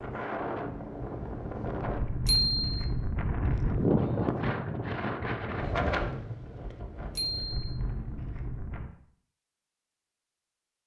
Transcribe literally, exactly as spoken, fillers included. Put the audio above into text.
(no speech)